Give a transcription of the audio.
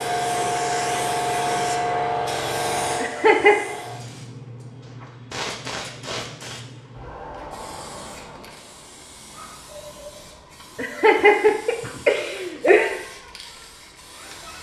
(no speech)